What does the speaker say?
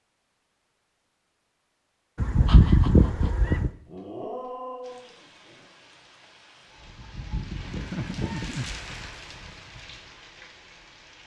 (no speech)